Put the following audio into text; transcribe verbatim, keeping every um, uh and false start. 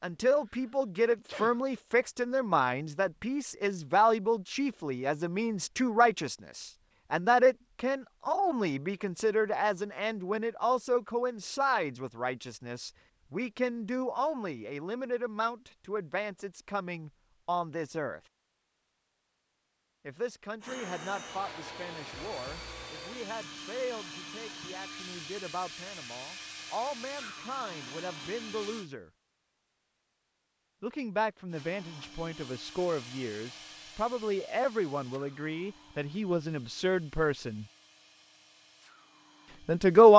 until people get it firmly fixed in their minds that peace is valuable chiefly as a means to righteousness, and that it can only be considered as an end when it also coincides with righteousness, we can do only a limited amount to advance its coming on this earth. If this country had not fought the Spanish War, if we had failed to take the action we did about Panama, all mankind would have been the loser. Looking back from the vantage point of a score of years, probably everyone will agree that he was an absurd person. Then to go